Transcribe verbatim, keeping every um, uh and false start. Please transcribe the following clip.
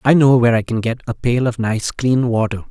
I know where I can get a pail of nice clean water.